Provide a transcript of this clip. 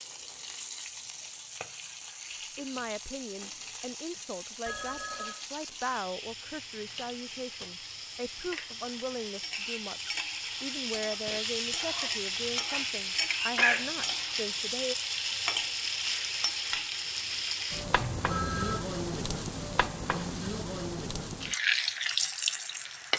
In my opinion, an insult like that of a slight bow or cursory salutation, a proof of unwillingness to do much, even where there is a necessity of doing something, I have not, since the day